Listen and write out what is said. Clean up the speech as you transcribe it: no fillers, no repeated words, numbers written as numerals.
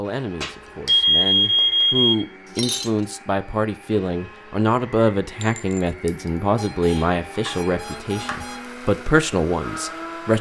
Enemies, of course, men who, influenced by party feeling, are not above attacking methods and possibly my official reputation, but personal ones.